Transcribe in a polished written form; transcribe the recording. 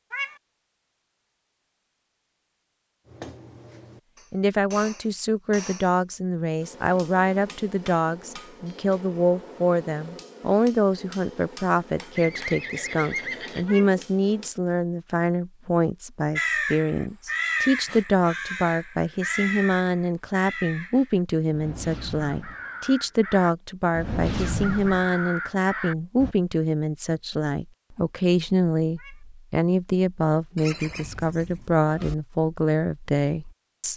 And if I want to succor the dogs in the race, I will ride up to the dogs and kill the wolf for them. Only those who hunt for profit care to take the skunk, and he must needs learn the finer points by experience. Teach the dog to bark by hissing him on and clapping, whooping to him, and such like. Teach the dog to bark by hissing him on and clapping, whooping to him, and such like. Occasionally, any of the above may be discovered abroad in the full glare of day.